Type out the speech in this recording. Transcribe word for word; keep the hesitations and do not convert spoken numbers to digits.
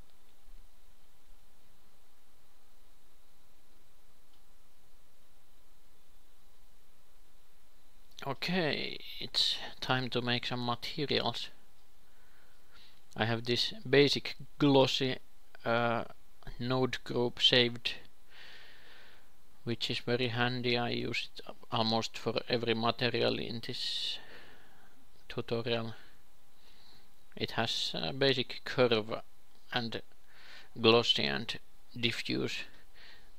Okay, it's time to make some materials. I have this basic glossy uh, node group saved, which is very handy. I use it almost for every material in this tutorial. It has a basic curve and glossy and diffuse